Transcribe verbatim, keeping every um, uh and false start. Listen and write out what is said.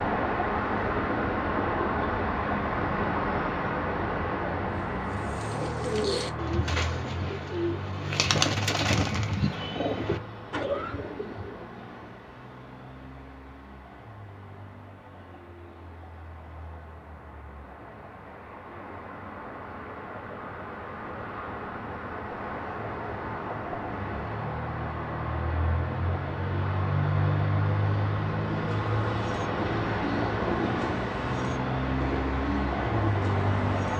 (no speech)